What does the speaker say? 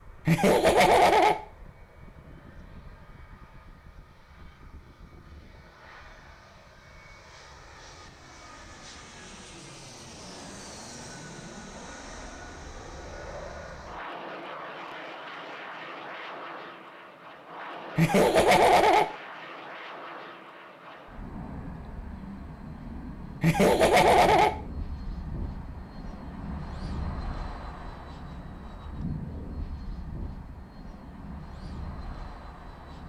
(no speech)